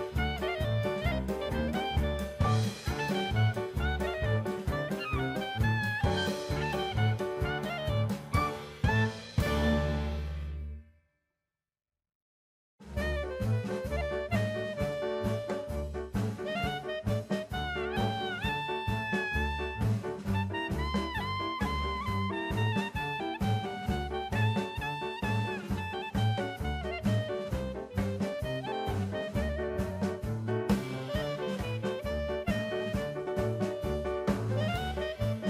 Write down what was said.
(no speech)